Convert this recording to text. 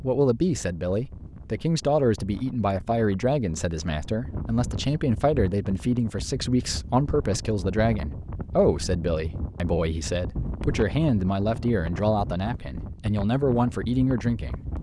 "What will it be?" said Billy. "The king's daughter is to be eaten by a fiery dragon," said his master, "unless the champion fighter they've been feeding for 6 weeks on purpose kills the dragon." "Oh," said Billy. "My boy," he said, "put your hand in my left ear and draw out the napkin, and you'll never want for eating or drinking."